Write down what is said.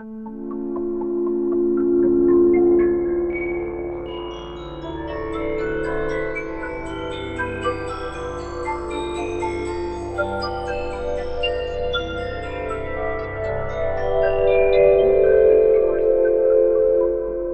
(no speech)